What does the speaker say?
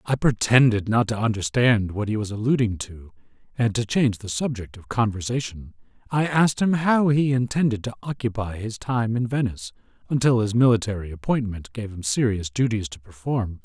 I pretended not to understand what he was alluding to, and to change the subject of conversation, I asked him how he intended to occupy his time in Venice until his military appointment gave him serious duties to perform.